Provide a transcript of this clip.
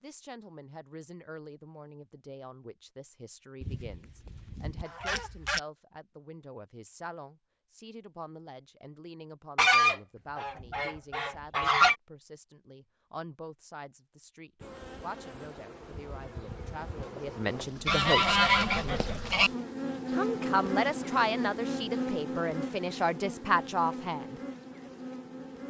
This gentleman had risen early the morning of the day on which this history begins, and had placed himself at the window of his salon, seated upon the ledge and leaning upon the railing of the balcony, gazing sadly but persistently on both sides of the street, watching, no doubt, for the arrival of the traveller he had mentioned to the host. Come, let us try another sheet of paper and finish our dispatch offhand.